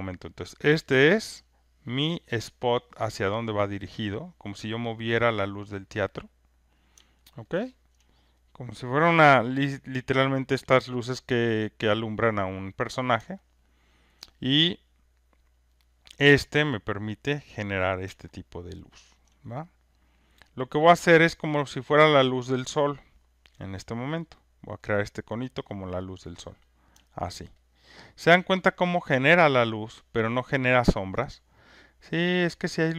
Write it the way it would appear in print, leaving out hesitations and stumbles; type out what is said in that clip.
Entonces, este es mi spot hacia dónde va dirigido, como si yo moviera la luz del teatro. ¿Ok? Como si fuera literalmente estas luces que alumbran a un personaje. Y este me permite generar este tipo de luz, ¿va? Lo que voy a hacer es como si fuera la luz del sol en este momento. Voy a crear este conito como la luz del sol. Así. ¿Se dan cuenta cómo genera la luz, pero no genera sombras? Sí, es que si hay